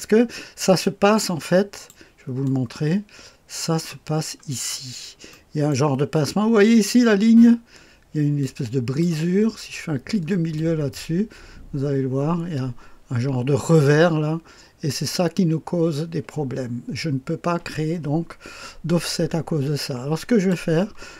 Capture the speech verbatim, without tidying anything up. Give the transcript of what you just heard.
Parce que ça se passe en fait, je vais vous le montrer, ça se passe ici. Il y a un genre de pincement. Vous voyez ici la ligne? Il y a une espèce de brisure. Si je fais un clic de milieu là-dessus, vous allez le voir, il y a un genre de revers là. Et c'est ça qui nous cause des problèmes. Je ne peux pas créer donc d'offset à cause de ça. Alors ce que je vais faire,